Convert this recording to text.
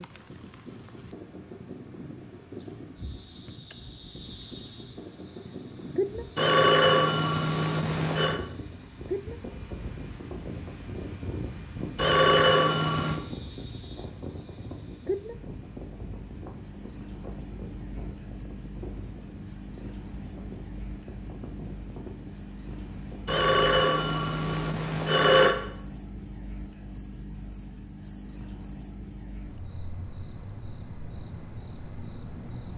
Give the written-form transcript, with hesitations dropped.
(no speech)